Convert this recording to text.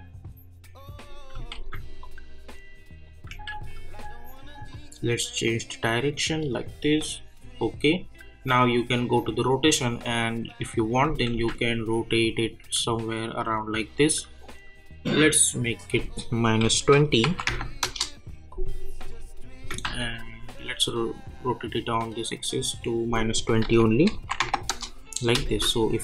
Let's change the direction like this. Okay, now you can go to the rotation, and if you want then you can rotate it somewhere around like this. Let's make it -20 and let's rotate it on this axis to -20 only, like this. So if